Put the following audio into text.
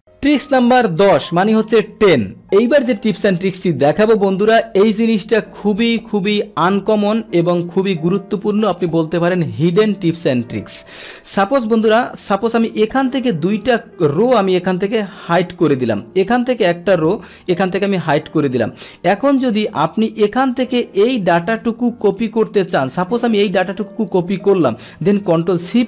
Tricks number 10 মানে হচ্ছে 10। এইবার যে টিপস অ্যান্ড ট্রিক্সটি দেখাবো বন্ধুরা, এই জিনিসটা খুবই আনকমন এবং খুবই গুরুত্বপূর্ণ, আপনি বলতে পারেন hidden tips and tricks. Suppose আমি এখান থেকে 2টা রো আমি এখান থেকে হাইড করে দিলাম, এখান থেকে একটা রো এখান থেকে আমি হাইড করে দিলাম। এখন যদি আপনি এখান থেকে এই ডাটাটুকু কপি করতে চান, সাপোজ আমি এই ডাটাটুকু কপি করলাম, দেন কন্ট্রোল সি